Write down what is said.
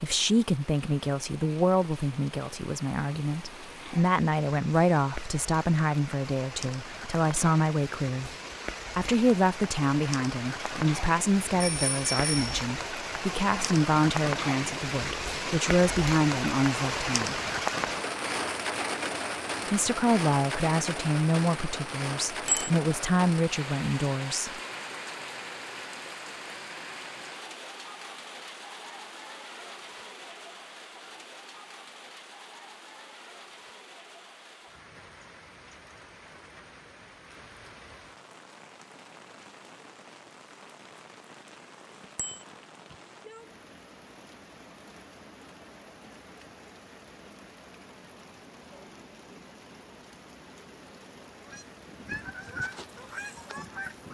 If she can think me guilty, the world will think me guilty, was my argument. And that night I went right off to stop in hiding for a day or two, till I saw my way clear. After he had left the town behind him, and was passing the scattered villas already mentioned, he cast an involuntary glance at the wood, which rose behind him on his left hand. Mr. Carlyle could ascertain no more particulars, and it was time Richard went indoors.